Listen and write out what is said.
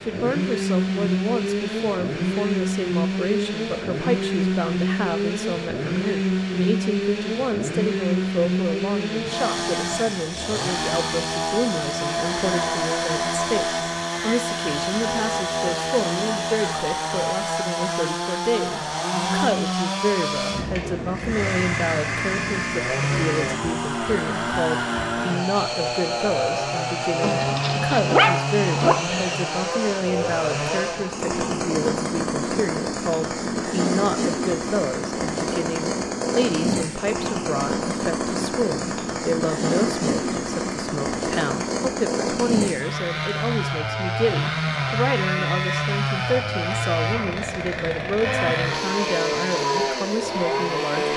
She burned herself more than once before performing the same operation, but her pipe she was bound to have, and so met her end. In 1851, steady going folk were alarmed and shocked at a sudden and short-lived outburst of bloomerism imported from the United States. On this occasion, the passage for a storm was very quick, for it lasted only 34 days. The cut, which is very rough, has a Bacchanalian ballad characteristic of the Elizabethan period, called Not of Good Fellows, and beginning, The cut, which is very rough, has a Bacchanalian ballad characteristic of the Elizabethan period, called Not of Good Fellows, and beginning, Ladies, when pipes are brought, affect to swoon. They love no smoke except the smoke of town. Smoked it for 20 years, and it always makes me giddy. The writer in August 1913 saw a woman seated by the roadside in County Down, Ireland, calmly smoking a large